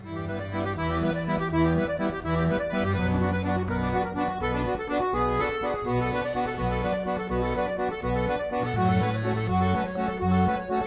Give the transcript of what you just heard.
(no speech)